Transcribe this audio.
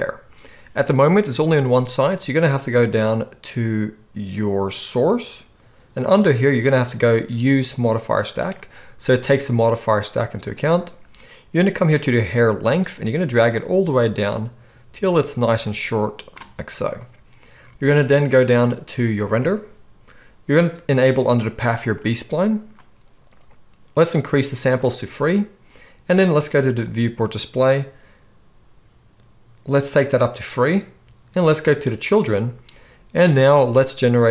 there. At the moment, it's only on one side, so you're going to have to go down to your source. And under here, you're going to have to go use modifier stack. So it takes the modifier stack into account. You're going to come here to the hair length, and you're going to drag it all the way down till it's nice and short, like so. You're going to then go down to your render. You're going to enable under the path your B-spline. Let's increase the samples to 3. And then let's go to the viewport display. Let's take that up to 3. And let's go to the children. And now let's generate